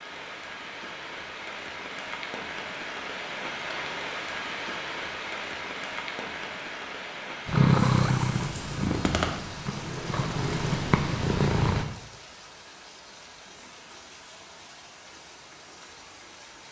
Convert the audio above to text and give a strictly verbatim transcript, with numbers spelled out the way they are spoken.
(no speech)